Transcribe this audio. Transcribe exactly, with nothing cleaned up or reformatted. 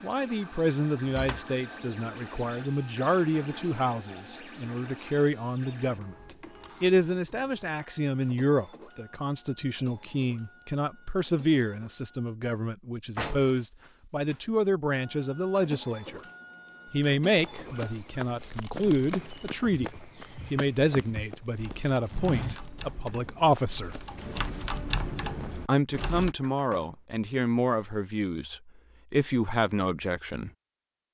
why the President of the United States does not require the majority of the two houses in order to carry on the government. It is an established axiom in Europe that a constitutional king cannot persevere in a system of government which is opposed by the two other branches of the legislature. He may make, but he cannot conclude, a treaty. He may designate, but he cannot appoint a public officer. I'm to come tomorrow and hear more of her views, if you have no objection.